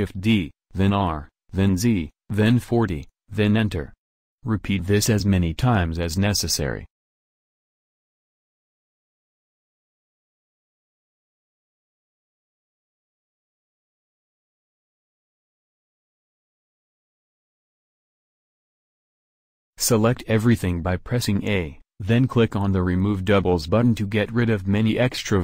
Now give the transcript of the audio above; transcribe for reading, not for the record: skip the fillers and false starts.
Shift D, then R, then Z, then 40, then Enter. Repeat this as many times as necessary. Select everything by pressing A, then click on the Remove Doubles button to get rid of many extra